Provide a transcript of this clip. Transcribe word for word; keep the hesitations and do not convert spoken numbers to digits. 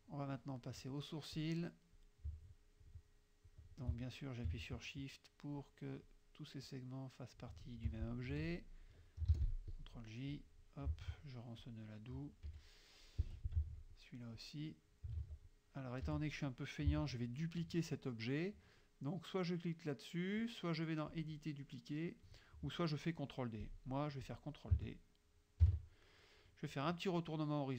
On va maintenant passer au sourcil. Donc bien sûr j'appuie sur Shift pour que tous ces segments fassent partie du même objet. contrôle J, hop, je rends ce nœud là doux. Celui-là aussi. Alors étant donné que je suis un peu feignant, je vais dupliquer cet objet. Donc soit je clique là-dessus, soit je vais dans éditer, dupliquer, ou soit je fais contrôle D. Moi je vais faire contrôle D. Je vais faire un petit retournement horizontal.